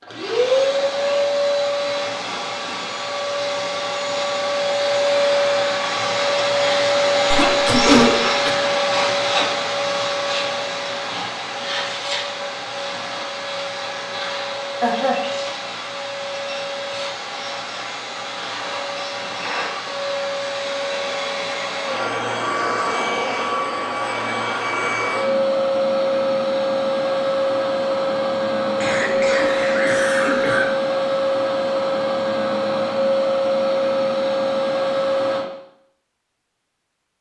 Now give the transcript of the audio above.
(no speech)